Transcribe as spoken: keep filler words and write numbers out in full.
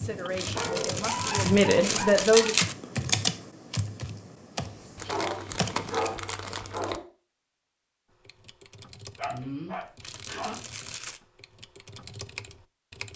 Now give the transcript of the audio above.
consideration, it must be admitted that those mm-hmm.